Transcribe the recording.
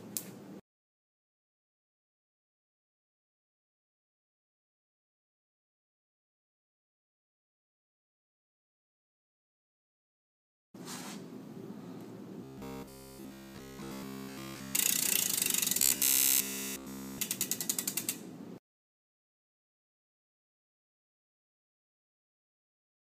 (no speech)